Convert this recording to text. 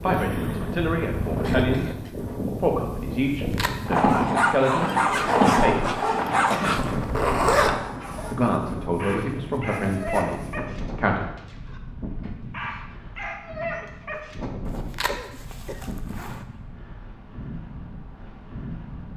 5 regiments of artillery and 4 battalions, 4 companies each, skeletons, 8. The glance told her that it was from her friend Polly, counting.